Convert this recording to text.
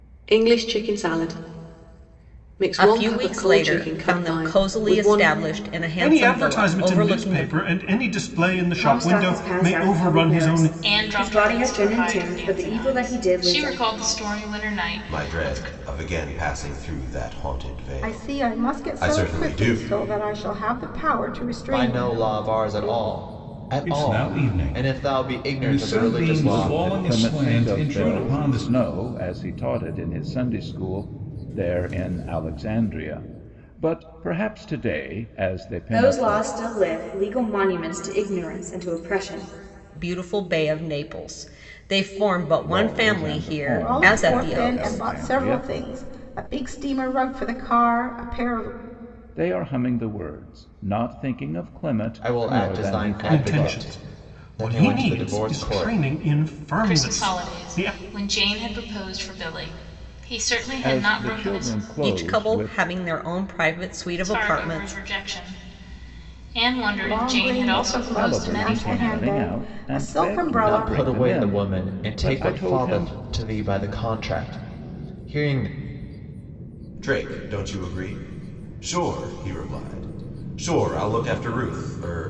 English chicken salad. Mix a few weeks later, found them cozily established in a handsome villa advertisement in the newspaper and any display in the shop window may overrun his own. His body has been entombed, but the evil that he did was. She recalled the stormy winter night. My dread of again passing through that haunted veil. I see I must get so equipped so that I shall have the power to restrain. By no law of ours at all. It's now evening. And if thou be ignorant of the religious law, falling aslant upon the snow, as he taught it in his Sunday school, there in Alexandria. But perhaps today, as they those laws still live, legal monuments to ignorance and to oppression. Beautiful Bay of Naples. They formed but one family here, as at the Oaks. And bought several things. A big steamer rug for the car, a pair of... They are humming the words, not thinking of Clement. I will act as thine advocate. What he needs is training in firmness. Christmas holidays, when Jane had proposed for Billy. He certainly had not broken his... Each couple having their own private suite of apartments. Rejection. Anne wondered if Jane had also proposed to Nettie. A silk umbrella. Put away the woman and take what falleth to thee by the contract. Hearing... Drake, don't you agree? Sure, he replied. Sure, I'll look after Ruth,